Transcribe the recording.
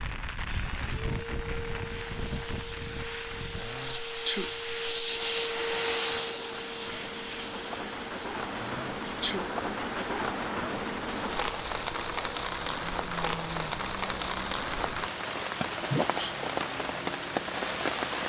Two. Two.